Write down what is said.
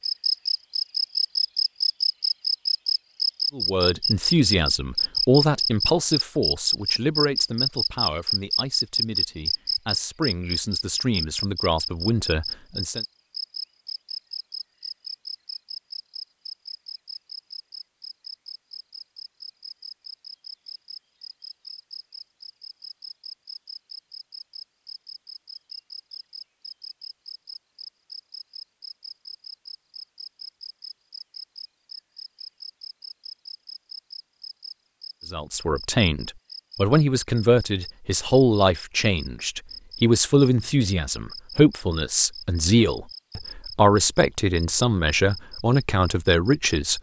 Word enthusiasm, or that impulsive force which liberates the mental power from the ice of timidity, as spring loosens the streams from the grasp of winter, and sends results were obtained. But when he was converted, his whole life changed. He was full of enthusiasm, hopefulness, and zeal. Are respected in some measure on account of their riches,